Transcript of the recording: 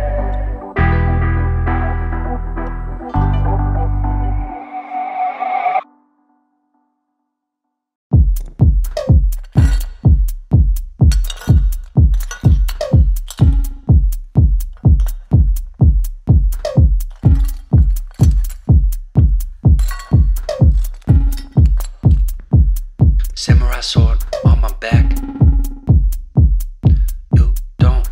Samurai sword on my back.